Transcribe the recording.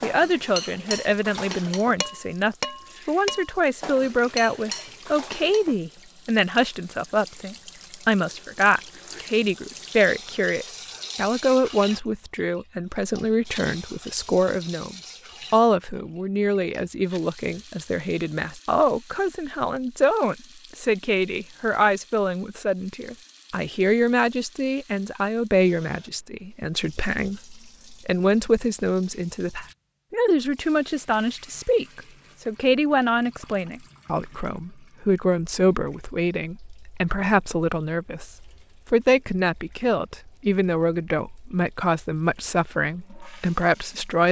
The other children had evidently been warned to say nothing, for once or twice Billy broke out with, "Oh, Katy," and then hushed himself up, saying, "I most forgot." Katy grew very curious. Calico at once withdrew and presently returned with a score of gnomes, all of whom were nearly as evil-looking as their hated master. "Oh, Cousin Helen, don't!" said Katy, her eyes filling with sudden tears. "I hear your Majesty, and I obey your Majesty," answered Pang, and went with his gnomes into the palace. The others were too much astonished to speak, so Katy went on explaining. Polychrome, who had grown sober with waiting, and perhaps a little nervous, for they could not be killed, even though Ruggedo might cause them much suffering, and perhaps destroy